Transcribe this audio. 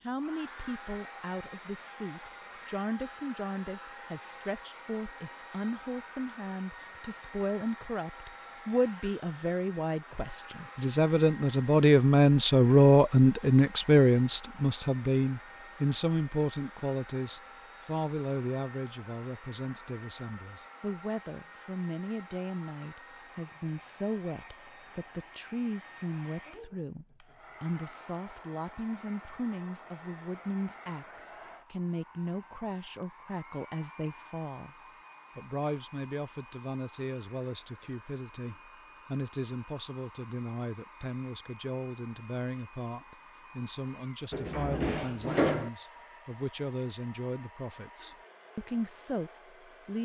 How many people out of the soup Jaundice and Jaundice has stretched forth its unwholesome hand to spoil and corrupt would be a very wide question. It is evident that a body of men so raw and inexperienced must have been, in some important qualities, far below the average of our representative assemblies. The weather for many a day and night has been so wet that the trees seem wet through, and the soft loppings and prunings of the woodman's axe can make no crash or crackle as they fall. But bribes may be offered to vanity as well as to cupidity, and it is impossible to deny that Penn was cajoled into bearing a part in some unjustifiable transactions of which others enjoyed the profits. Looking soap